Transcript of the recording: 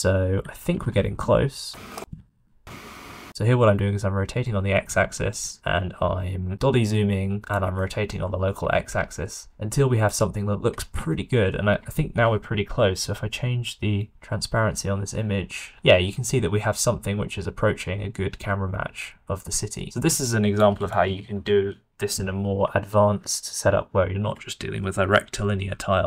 So I think we're getting close. So here what I'm doing is I'm rotating on the x-axis and I'm dolly zooming and I'm rotating on the local x-axis until we have something that looks pretty good, and I think now we're pretty close. So if I change the transparency on this image, yeah, you can see that we have something which is approaching a good camera match of the city. So this is an example of how you can do this in a more advanced setup where you're not just dealing with a rectilinear tile.